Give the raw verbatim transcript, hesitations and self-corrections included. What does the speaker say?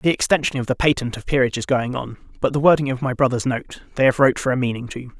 The extension of the patent of peerage is going on, but the wording of my brother's note they have wrote for a meaning to.